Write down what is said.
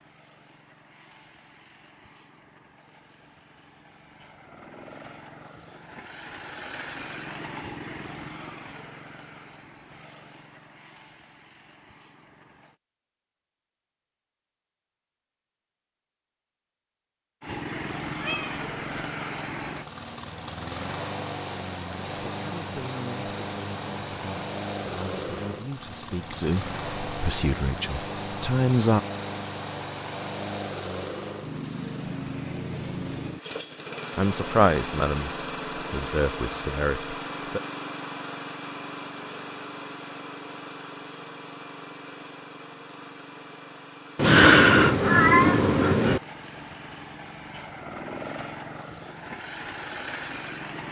Need to speak to, pursued Rachel. Time's up. I'm surprised, madam, he observed with severity, that